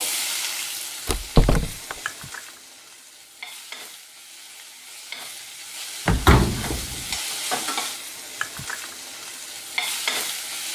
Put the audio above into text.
(no speech)